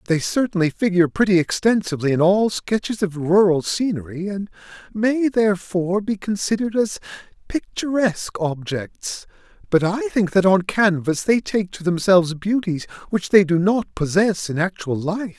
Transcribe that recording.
They certainly figure pretty extensively in all sketches of rural scenery, and may therefore be considered as picturesque objects. But I think that on canvas they take to themselves beauties which they do not possess in actual life.